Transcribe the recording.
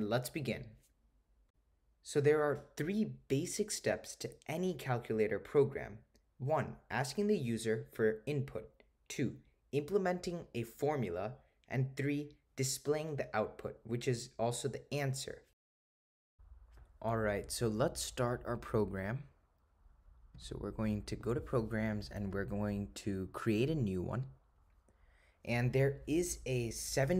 Let's begin. So there are 3 basic steps to any calculator program. 1. Asking the user for input. 2. Implementing a formula. And 3. Displaying the output, which is also the answer. Alright, so let's start our program. So we're going to go to Programs and we're going to create a new one. And there is a 7